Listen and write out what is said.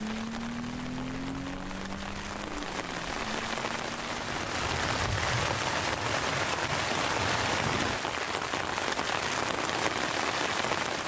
(no speech)